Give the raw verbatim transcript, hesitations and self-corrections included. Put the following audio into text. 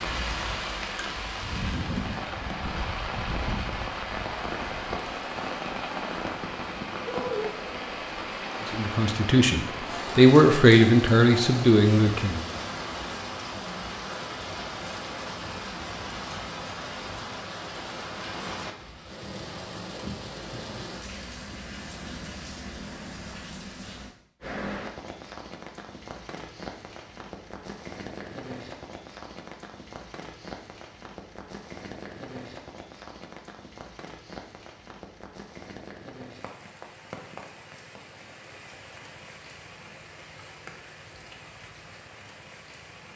In the Constitution, they were afraid of entirely subduing the king.